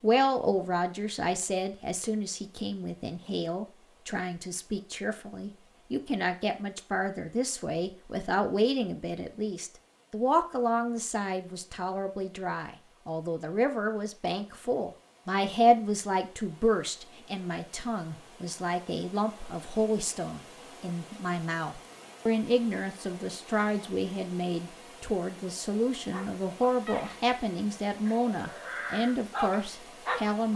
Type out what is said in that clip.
"Well, Old Rogers," I said, as soon as he came within hail, trying to speak cheerfully, "you cannot get much farther this way without wading a bit at least." The walk along the side was tolerably dry, although the river was bank full. My head was like to burst, and my tongue was like a lump of holystone in my mouth. We were in ignorance of the strides we had made toward the solution of the horrible happenings at Mona, and of course Helen